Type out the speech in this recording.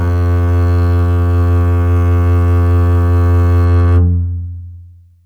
(no speech)